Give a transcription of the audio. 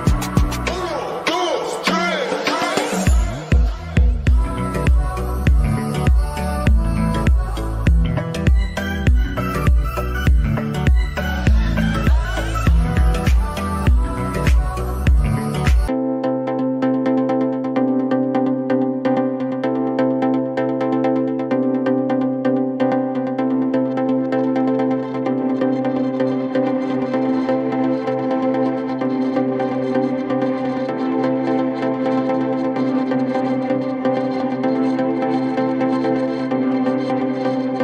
(no speech)